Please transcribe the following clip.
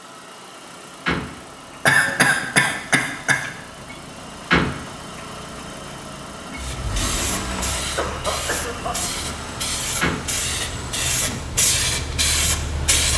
(no speech)